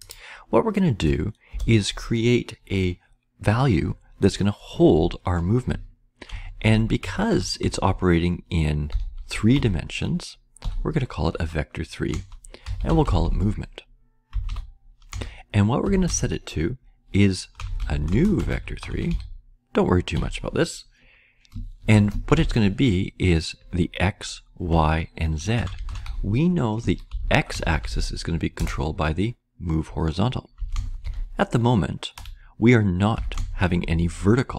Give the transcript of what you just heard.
What we're going to do is create a value that's going to hold our movement. And because it's operating in 3 dimensions, we're going to call it a vector 3, and we'll call it movement. And what we're going to set it to is a new vector 3. Don't worry too much about this. And what it's going to be is the X, Y, and Z. We know the X-axis is going to be controlled by the move horizontal. At the moment, we are not having any vertical